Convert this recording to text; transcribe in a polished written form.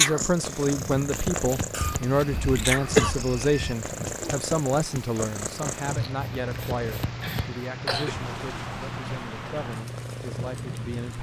These are principally when the people, in order to advance in civilization, have some lesson to learn, some habit not yet acquired, to the acquisition of which representative government is likely to be an